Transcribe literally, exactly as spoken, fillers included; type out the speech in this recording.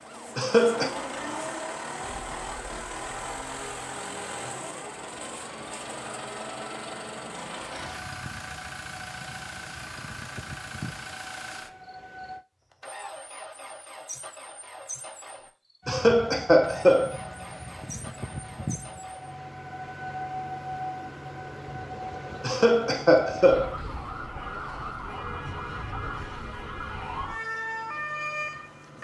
(no speech)